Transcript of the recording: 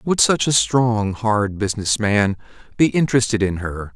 Would such a strong, hard businessman be interested in her?